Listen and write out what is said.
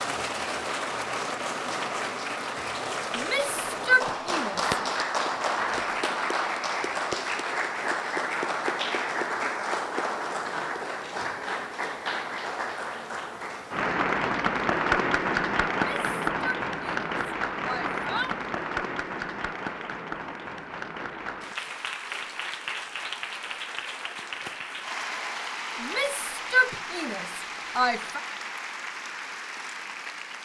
Mr. Penis,